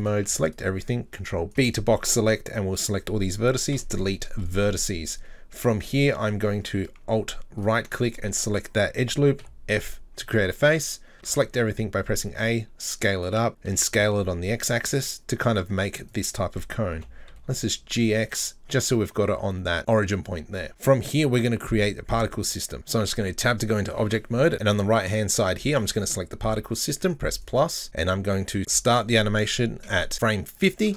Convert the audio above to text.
mode, select everything, Control B to box select, and we'll select all these vertices, delete vertices. From here, I'm going to Alt right click and select that edge loop, F to create a face. Select everything by pressing A, scale it up and scale it on the X-axis to kind of make this type of cone. Let's just GX, just so we've got it on that origin point there. From here, we're going to create a particle system. So I'm just going to tab to go into object mode. And on the right hand side here, I'm just going to select the particle system, press plus, and I'm going to start the animation at frame 50.